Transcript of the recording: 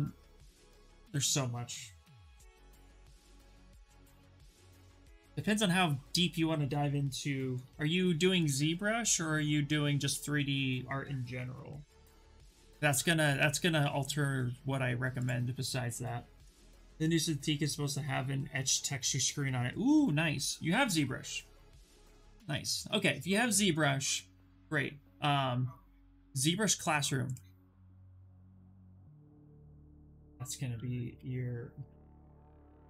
There's so much. Depends on how deep you want to dive into. Are you doing ZBrush or are you doing just 3D art in general? That's gonna alter what I recommend besides that. The new Cintiq is supposed to have an etched texture screen on it. Ooh, nice. You have ZBrush. Nice. Okay, if you have ZBrush, great. ZBrush Classroom. That's gonna be your